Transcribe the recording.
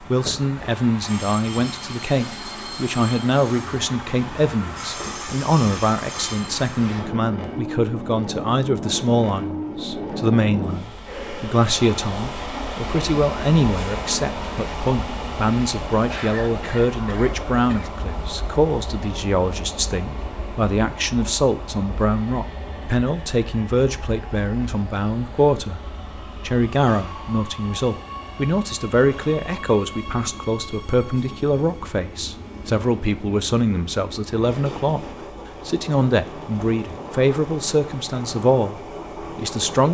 Wilson, Evans and I went to the Cape, which I had now rechristened Cape Evans, in honour of our excellent second-in-command. We could have gone to either of the small islands, to the mainland, the Glacier Tongue, or pretty well anywhere except Hut Point. Bands of bright yellow occurred in the rich brown of the cliffs, caused, the geologists think, by the action of salts on the brown rock. Pennell taking verge plate bearings on bow and quarter. Cherrygarrow noting result. We noticed a very clear echo as we passed close to a perpendicular rock face. Several people were sunning themselves at 11 o'clock, sitting on deck and reading. Favourable circumstance of all is the strong